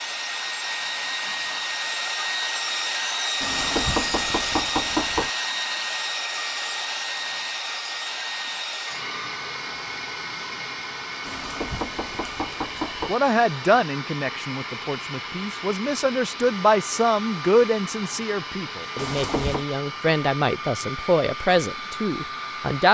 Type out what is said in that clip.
What I had done in connection with the Portsmouth peace was misunderstood by some good and sincere people. Making any young friend I might thus employ a present, too. Undoubtedly